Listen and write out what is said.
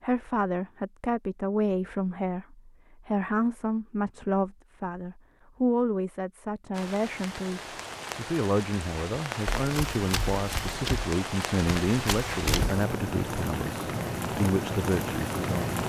Her father had kept it away from her, her handsome, much-loved father, who always had such an aversion to it. The theologian, however, has only to inquire specifically concerning the intellectual and appetitive powers in which the virtues reside.